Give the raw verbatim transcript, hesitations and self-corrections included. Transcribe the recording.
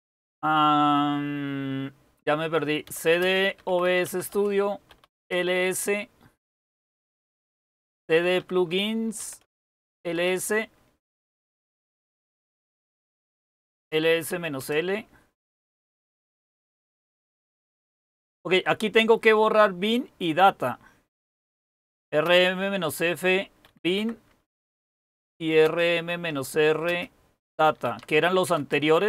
Um, ya me perdí. C D O B S Studio, L S, C D Plugins, L S, L S-L. Ok, aquí tengo que borrar bin y data. R M-F bin y R M-R data, que eran los anteriores.